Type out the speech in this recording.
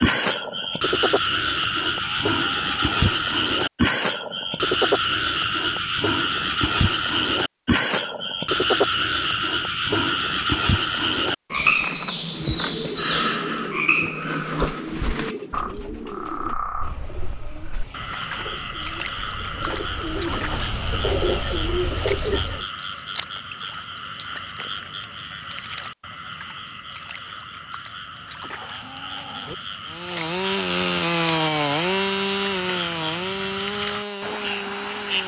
(no speech)